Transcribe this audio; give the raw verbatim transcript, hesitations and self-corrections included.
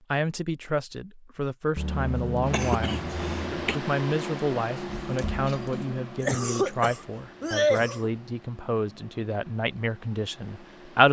I am to be trusted, for the first time in a long while, with my miserable life, on account of what you have given me to try for. I have gradually decomposed into that nightmare condition, out of